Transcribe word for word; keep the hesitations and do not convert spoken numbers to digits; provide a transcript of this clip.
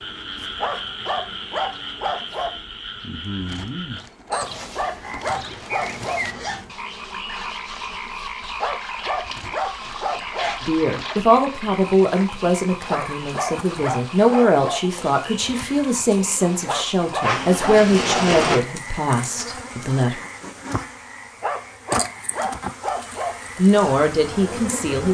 Mhm. Dear, with all the probable unpleasant accompaniments of the visit, nowhere else, she thought, could she feel the same sense of shelter as where her childhood had passed with the letter. Nor did he conceal his